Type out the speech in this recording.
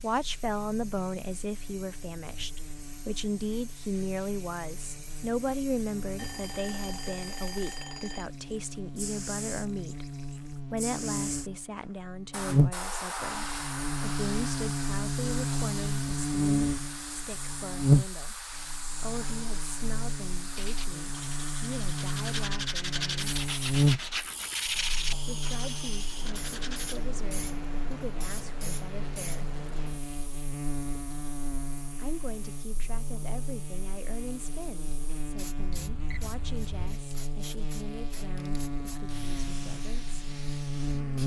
Watch fell on the bone as if he were famished, which indeed he nearly was. Nobody remembered that they had been a week without tasting either butter or meat. When at last they sat down to a royal supper, the broom stood proudly in the corner with a slim stick for a handle. Oh, if you had smelled them baking, you would have died laughing, Bunny. With dried beef and a cookie for dessert, who could ask for a better fare? I'm going to keep track of everything I earn and spend, said Henry, watching Jess as she handed round the cookies with reverence.